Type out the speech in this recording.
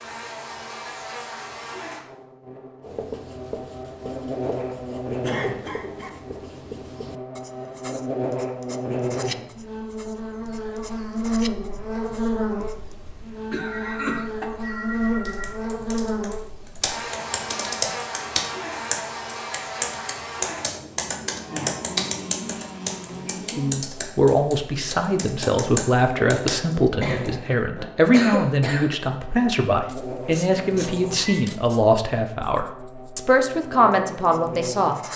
were almost beside themselves with laughter at the simpleton of his errand. Every now and then he would stop a passerby and ask him if he had seen a lost half-hour. Dispersed with comments upon what they saw,